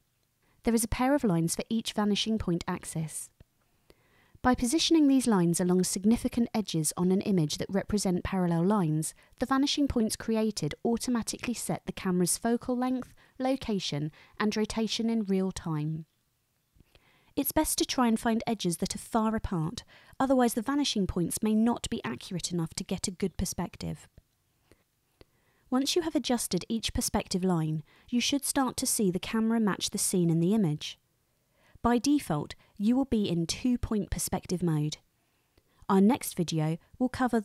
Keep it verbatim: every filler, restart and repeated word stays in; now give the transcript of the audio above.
There is a pair of lines for each vanishing point axis. By positioning these lines along significant edges on an image that represent parallel lines, the vanishing points created automatically set the camera's focal length, location, and rotation in real time. It's best to try and find edges that are far apart, otherwise the vanishing points may not be accurate enough to get a good perspective. Once you have adjusted each perspective line, you should start to see the camera match the scene in the image. By default, you will be in two-point perspective mode. Our next video will cover